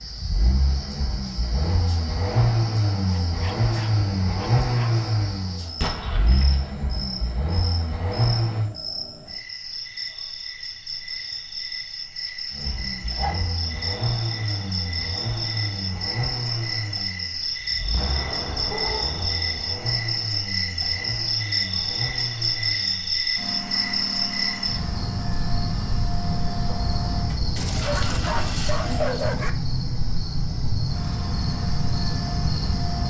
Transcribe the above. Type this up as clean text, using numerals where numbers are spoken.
(no speech)